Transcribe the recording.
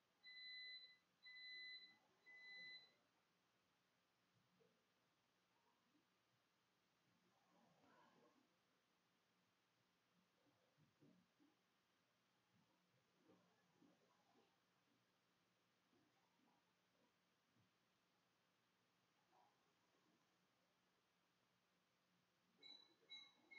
(no speech)